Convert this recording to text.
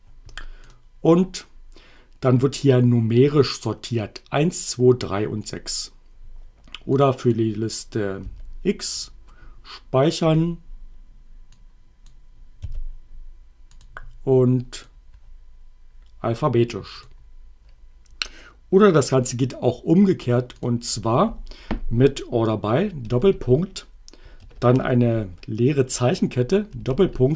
Und dann wird hier numerisch sortiert 1, 2, 3 und 6. Oder für die Liste X speichern und alphabetisch. Oder das Ganze geht auch umgekehrt, und zwar mit Order by, Doppelpunkt, dann eine leere Zeichenkette, Doppelpunkt,